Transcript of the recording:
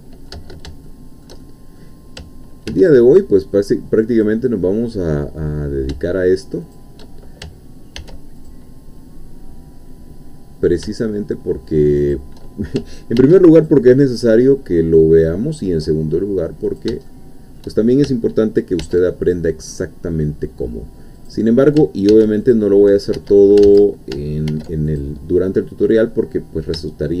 El día de hoy pues prácticamente nos vamos a dedicar a esto, precisamente porque en primer lugar porque es necesario que lo veamos, y en segundo lugar porque pues también es importante que usted aprenda exactamente cómo. Sin embargo, y obviamente no lo voy a hacer todo durante el tutorial, porque pues resultaría